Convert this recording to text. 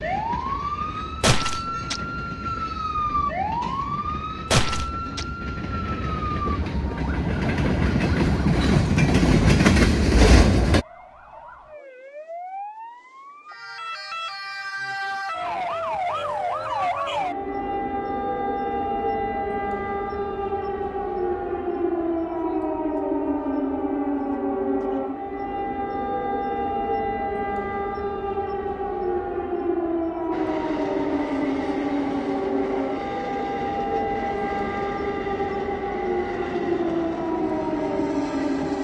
(no speech)